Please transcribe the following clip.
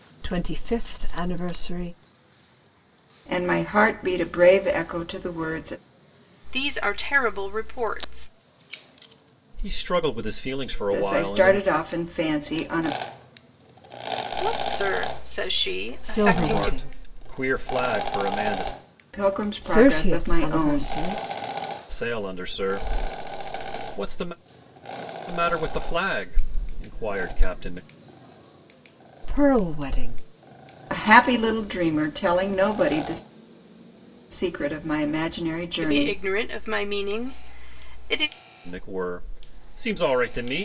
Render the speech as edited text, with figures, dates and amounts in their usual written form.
25th anniversary. And my heart beat a brave echo to the words, "These are terrible reports." He struggled with his feelings for a while. As I started off in fancy on a... "What, sir?" says she, affecting to... Queer flag for Amanda's Pilgrim's Progress of my own. Sail under, sir. "What's the matter with the flag?" inquired Captain Mc... Pearl wedding. A happy little dreamer telling nobody the secret of my imaginary journey. To be ignorant of my meaning. It McWhirr. "Seems all right to me.